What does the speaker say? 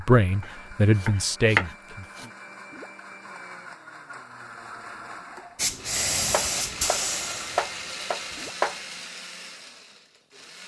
brain that had been stagnant.